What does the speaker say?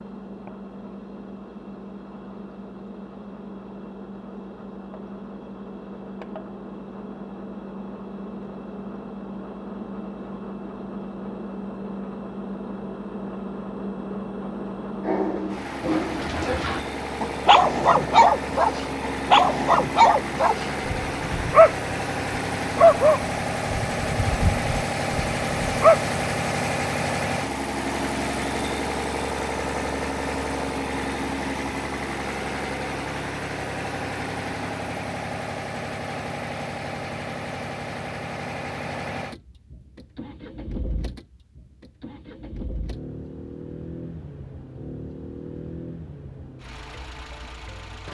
(no speech)